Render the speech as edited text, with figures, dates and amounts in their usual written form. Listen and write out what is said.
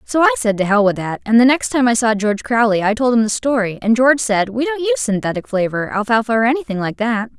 So I said to hell with that, and the next time I saw George Crowley, I told him the story, and George said, "We don't use synthetic flavor, alfalfa, or anything like that."